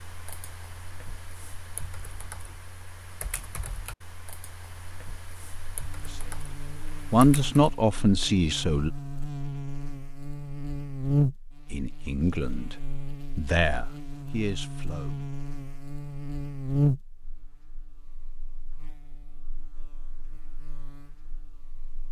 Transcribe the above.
One does not often see so in England. There he is Flo.